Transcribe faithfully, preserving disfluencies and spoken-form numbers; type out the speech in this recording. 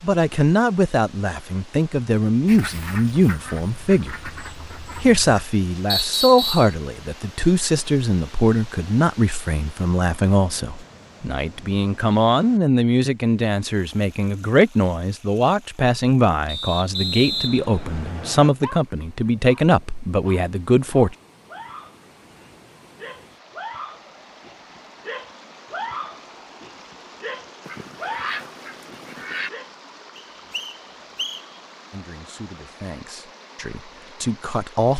But I cannot without laughing think of their amusing and uniform figure. Here Safie laughed so heartily that the two sisters and the porter could not refrain from laughing also. Night being come on, and the music and dancers making a great noise, the watch passing by caused the gate to be opened and some of the company to be taken up, but we had the good fortune. Rendering suitable thanks to cut all